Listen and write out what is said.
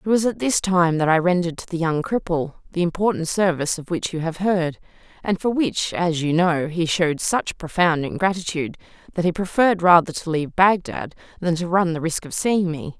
It was at this time that I rendered to the young cripple the important service of which you have heard, and for which, as you know, he showed such profound ingratitude that he preferred rather to leave Baghdad than to run the risk of seeing me.